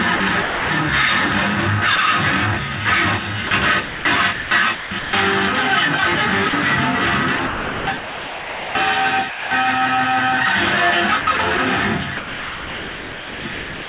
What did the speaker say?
(no speech)